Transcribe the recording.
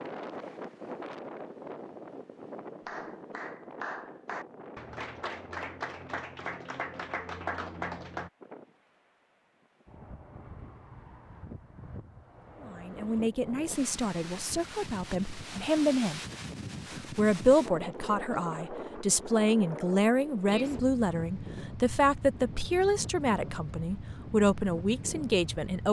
And when they get nicely started, we'll circle about them and hem them in. Where a billboard had caught her eye, displaying in glaring red and blue lettering the fact that the Peerless Dramatic Company would open a week's engagement in